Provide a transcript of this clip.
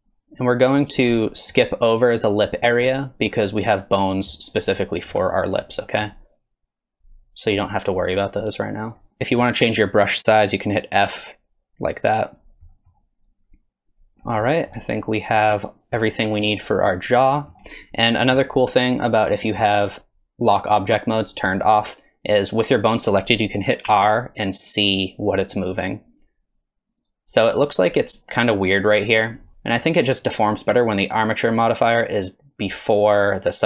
And we're going to skip over the lip area because we have bones specifically for our lips, okay? So you don't have to worry about those right now. If you want to change your brush size, you can hit F like that. All right, I think we have everything we need for our jaw. And another cool thing about if you have lock object modes turned off is with your bone selected, you can hit R and see what it's moving. So it looks like it's kind of weird right here. And I think it just deforms better when the armature modifier is before the